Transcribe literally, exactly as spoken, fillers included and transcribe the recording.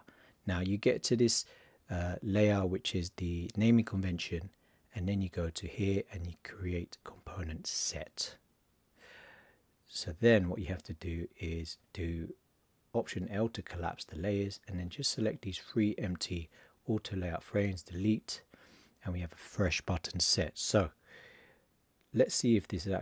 Now you get to this uh, layer, which is the naming convention, and then you go to here and you create component set. So then what you have to do is do Option L to collapse the layers, and then just select these three empty auto layout frames, delete, and we have a fresh button set. So let's see if this